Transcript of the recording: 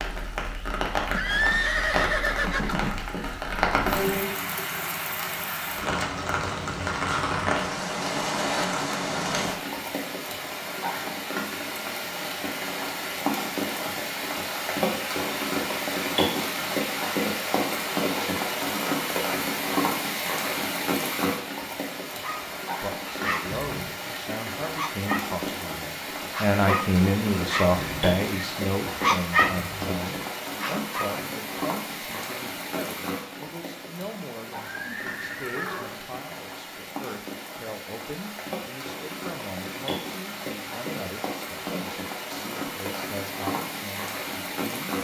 And I came in with a soft base note and no more than stairs and tiles first. They'll open and you stay for a moment, most you on another.